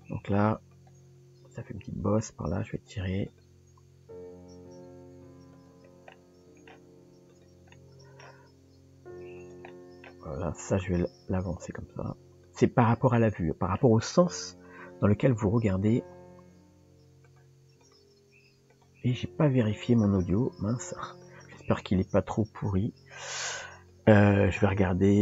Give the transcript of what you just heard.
Donc là, ça fait une petite bosse par là, je vais tirer. Voilà, ça je vais l'avancer comme ça. C'est par rapport à la vue, par rapport au sens dans lequel vous regardez. Et j'ai pas vérifié mon audio, mince. J'espère qu'il est pas trop pourri. Je vais regarder.